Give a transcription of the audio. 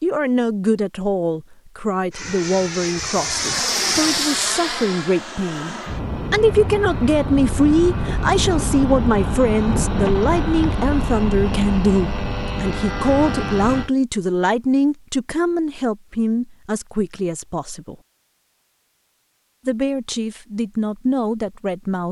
"You are no good at all," cried the Wolverine crossly, for it was suffering great pain. "And if you cannot get me free, I shall see what my friends, the lightning and thunder, can do." And he called loudly to the lightning to come and help him as quickly as possible. The bear chief did not know that Red Mouse